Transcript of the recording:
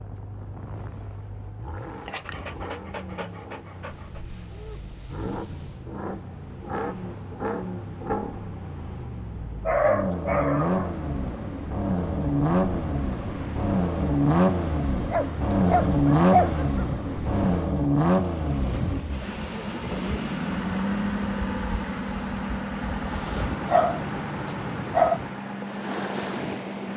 (no speech)